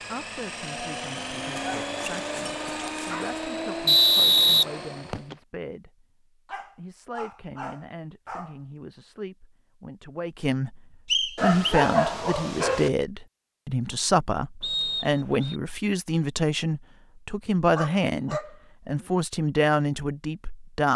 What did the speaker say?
After completing his extraction, he wrapped himself in his cloak and lay down in his bed. His slave came in and, thinking he was asleep, went to wake him, and he found that he was dead. He invited him to supper, and when he refused the invitation, took him by the hand and forced him down into a deep,